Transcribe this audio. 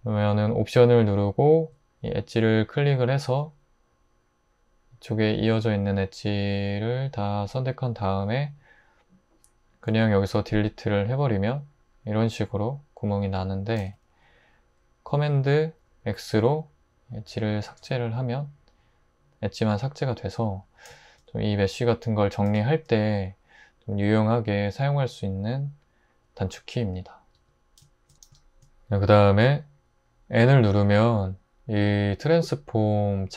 그러면은 옵션을 누르고 이 엣지를 클릭을 해서 이쪽에 이어져 있는 엣지를 다 선택한 다음에 그냥 여기서 딜리트를 해버리면 이런 식으로 구멍이 나는데, 커맨드 X로 엣지를 삭제를 하면 엣지만 삭제가 돼서 좀 이 메쉬 같은 걸 정리할 때 좀 유용하게 사용할 수 있는 단축키입니다. 그 다음에 N을 누르면 이 트랜스폼